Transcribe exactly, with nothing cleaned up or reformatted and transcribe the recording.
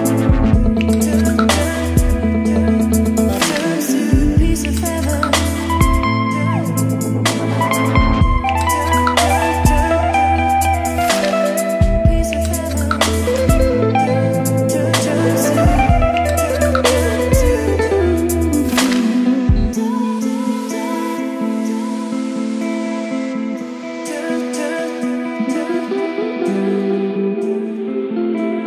(no speech)